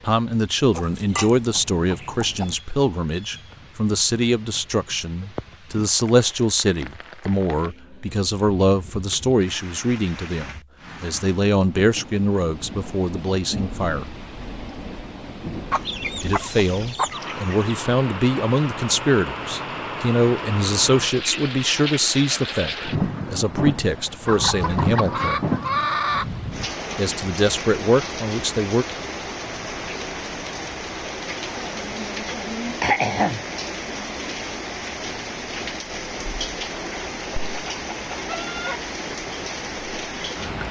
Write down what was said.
Tom and the children enjoyed the story of Christian's pilgrimage from the city of destruction to the celestial city, the more because of her love for the story she was reading to them as they lay on bearskin rugs before the blazing fire. Did it fail, and were he found to be among the conspirators, Keno and his associates would be sure to seize the fact as a pretext for assailing Hamilcar. As to the desperate work on which they worked,